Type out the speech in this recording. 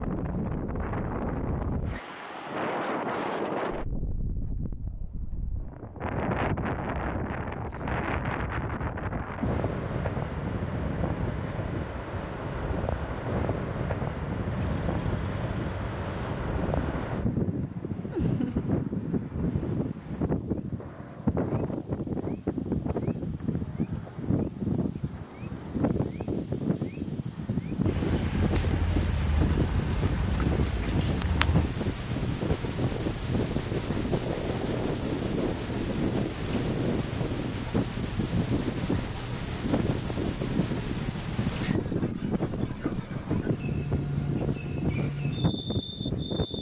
(no speech)